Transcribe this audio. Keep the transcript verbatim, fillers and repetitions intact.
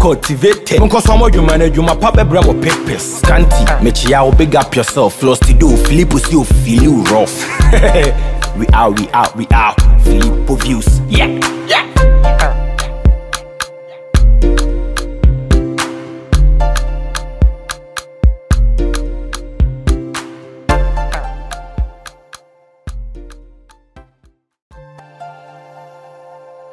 cultivated. Unko some of you manage you my papa bravo papers. Scanty, mechia will big up yourself. Floss to do, Philippus you feel you rough. We are, we are, we are. Filippo views. Yeah, yeah.